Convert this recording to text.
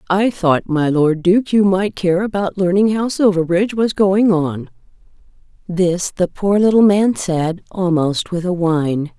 I thought, my Lord Duke, you might care about learning how Silverbridge was going on." This the poor little man said, almost with a whine.